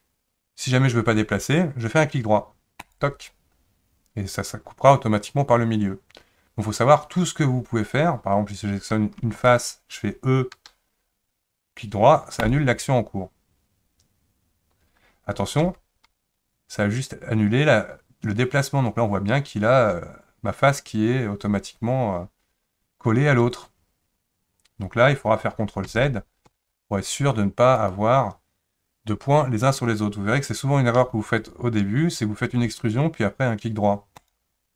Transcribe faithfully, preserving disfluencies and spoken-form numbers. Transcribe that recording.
Si jamais je ne veux pas déplacer, je fais un clic droit. Toc. Et ça, ça coupera automatiquement par le milieu. Il faut savoir tout ce que vous pouvez faire. Par exemple, si je sélectionne une face, je fais E, clic droit, ça annule l'action en cours. Attention, ça a juste annulé la, le déplacement. Donc là, on voit bien qu'il a euh, ma face qui est automatiquement euh, collée à l'autre. Donc là, il faudra faire contrôle Z pour être sûr de ne pas avoir de points les uns sur les autres. Vous verrez que c'est souvent une erreur que vous faites au début, c'est que vous faites une extrusion, puis après un clic droit.